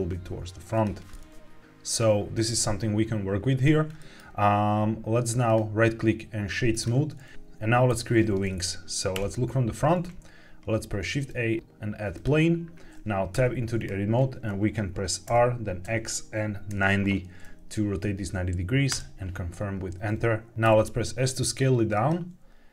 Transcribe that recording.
little bit towards the front. So this is something we can work with here. Let's now right click and shade smooth. And now let's create the wings. So let's look from the front. Let's press Shift A and add plane. Now tab into the edit mode and we can press R, then X and 90 to rotate these 90 degrees and confirm with enter. Now let's press S to scale it down